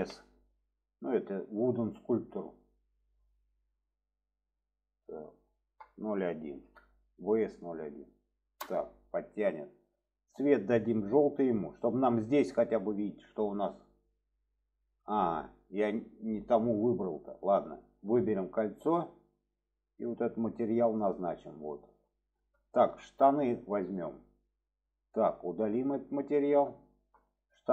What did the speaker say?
Ну, это Wooden Sculpture. 0,1. VS 0,1. Так, подтянет. Цвет дадим желтый ему, чтобы нам здесь хотя бы видеть, что у нас. Я не тому выбрал-то. Ладно, выберем кольцо. И вот этот материал назначим. Вот. Так, штаны возьмем. Так, удалим этот материал.